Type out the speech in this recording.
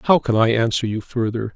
How can I answer you further?